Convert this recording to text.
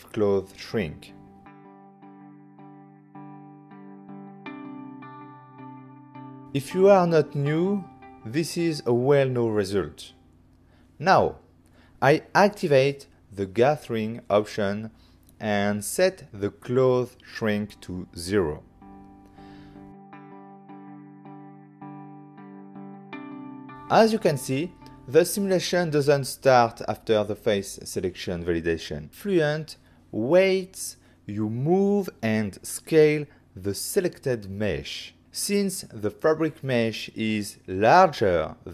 cloth shrink. If you are not new, this is a well-known result. Now, I activate the gathering option and set the cloth shrink to 0. As you can see, the simulation doesn't start after the face selection validation. Fluent waits you move and scale the selected mesh. Since the fabric mesh is larger